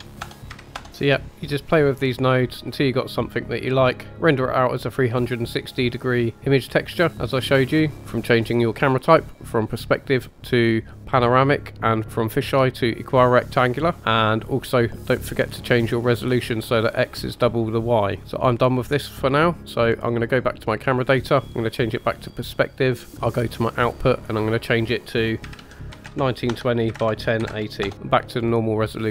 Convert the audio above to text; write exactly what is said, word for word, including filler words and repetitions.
So yeah, you just play with these nodes until you got something that you like, render it out as a three hundred sixty degree image texture, as I showed you, from changing your camera type from perspective to panoramic and from fisheye to equirectangular. And also don't forget to change your resolution so that X is double the Y. So I'm done with this for now, so I'm going to go back to my camera data, I'm going to change it back to perspective, I'll go to my output and I'm going to change it to nineteen twenty by ten eighty, back to the normal resolution.